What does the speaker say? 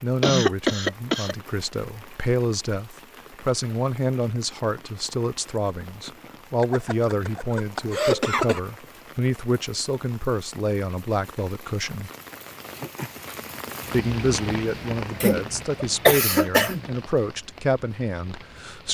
No, no, returned Monte Cristo, pale as death, pressing one hand on his heart to still its throbbings, while with the other he pointed to a crystal cover, beneath which a silken purse lay on a black velvet cushion. Digging busily at one of the beds, stuck his spade in the earth, and approached, cap in hand,